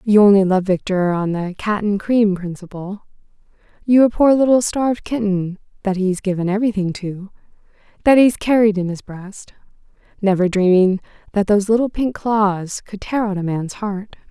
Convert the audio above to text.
You only love Victor on the cat and cream principle. You a poor little starved kitten that he's given everything to, that he's carried in his breast, never dreaming that those little pink claws could tear out a man's heart.